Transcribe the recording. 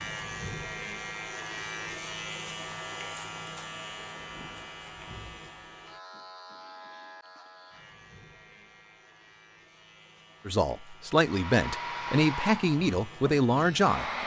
All slightly bent, and a packing needle with a large eye